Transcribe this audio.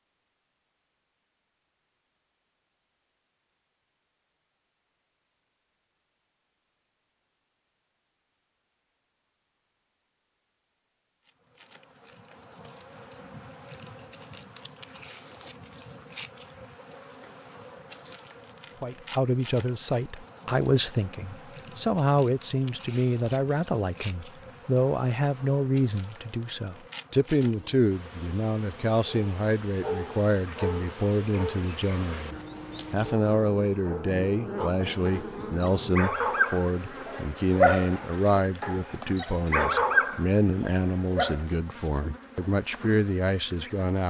Quite out of each other's sight, I was thinking. Somehow it seems to me that I rather like him, though I have no reason to do so. Tipping the tube, the amount of calcium hydrate required can be poured into the generator. Half an hour later, Day, Lashley, Nelson, Ford, and Keenan arrived with the two ponies, men and animals in good form. I much fear the ice has gone out.